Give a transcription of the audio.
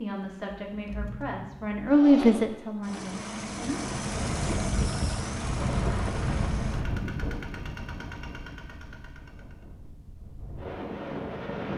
on the subject made her press for an early visit to London.